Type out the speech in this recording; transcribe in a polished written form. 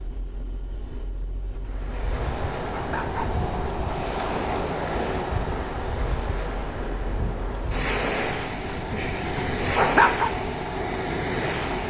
(no speech)